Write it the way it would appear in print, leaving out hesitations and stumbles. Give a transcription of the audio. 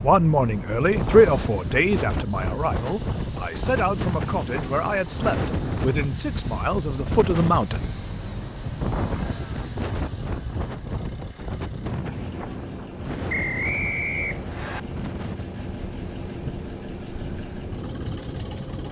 One morning early, 3 or 4 days after my arrival, I set out from a cottage where I had slept, within 6 miles of the foot of the mountain.